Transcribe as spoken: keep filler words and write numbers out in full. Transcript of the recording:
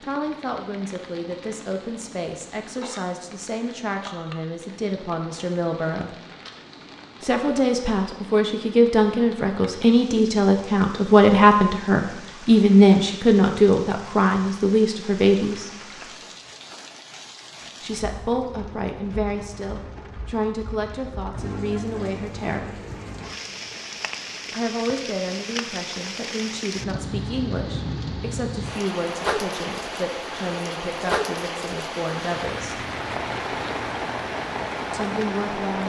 Tarling felt whimsically that this open space exercised the same attraction on him as it did upon Mister Milburgh. Several days passed before she could give Duncan and Freckles any detailed account of what had happened to her. Even then, she could not do it without crying as the least of her babies. She sat bolt upright and very still, trying to collect her thoughts and reason away her terror. I have always been under the impression that Ling Chu did not speak English, except a few words of pidgin that Chinaman picked up through mixing with foreign beverage. Something worthwhile